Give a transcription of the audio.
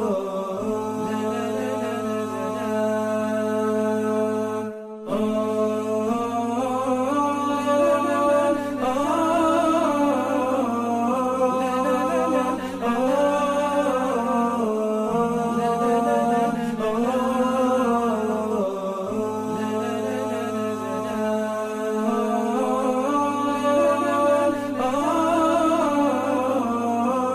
(no speech)